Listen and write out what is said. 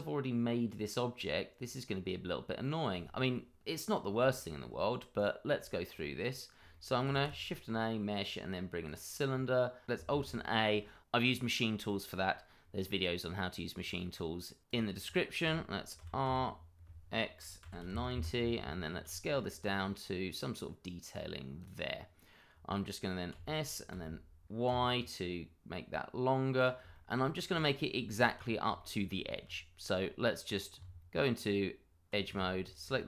I've already made this object, this is going to be a little bit annoying. I mean, it's not the worst thing in the world, but let's go through this. So I'm going to Shift and A, mesh, and then bring in a cylinder. Let's Alt and A. I've used machine tools for that. There's videos on how to use machine tools in the description. Let's R, X, and 90, and then let's scale this down to some sort of detailing there. I'm just going to then S and then Y to make that longer, and I'm just going to make it exactly up to the edge. So let's just go into edge mode, select